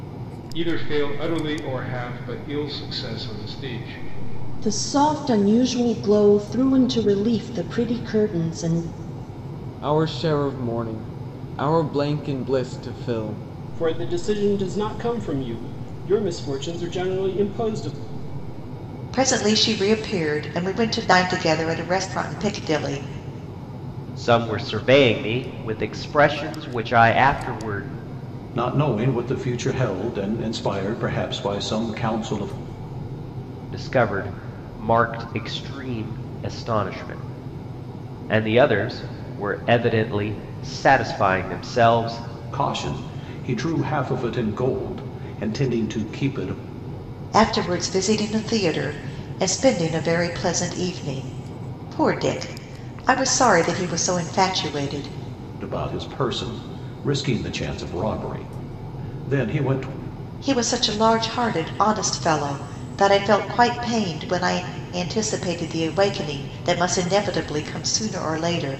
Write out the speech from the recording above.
Either fail utterly or have but ill success on the stage. The soft, unusual glow threw into relief the pretty curtains and our share of mourning, our blank in bliss to fill. For the decision does not come from you. Your misfortunes are generally imposed upon. Presently she reappeared, and we went to dine together at a restaurant in Piccadilly. Some were surveying me with expressions which I afterward, not knowing what the future held, and inspired perhaps by some counsel of, discovered marked extreme astonishment. And the others were evidently satisfying themselves. Caution, he drew half of it in gold, intending to keep it. Afterwards visiting a theater and spending a very pleasant evening. Poor Dick. I was sorry that he was so infatuated about his person, risking the chance of robbery. Then he went. He was such a large-hearted, honest fellow that I felt quite pained when I anticipated the awakening that must inevitably come sooner or later.